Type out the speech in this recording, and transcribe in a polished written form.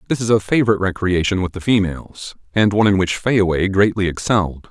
This is a favorite recreation with the females, and one in which Fayaway greatly excelled.